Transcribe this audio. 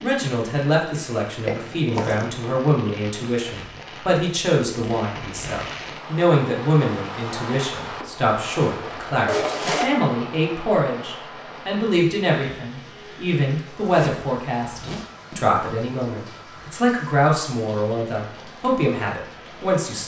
Reginald had left the selection of the feeding ground to her womanly intuition, but he chose the wine himself, knowing that womanly intuition stops short of claret. The family ate porridge and believed in everything, even the weather forecast. Drop at any moment. It's like a grouse moor or the opium habit. Once you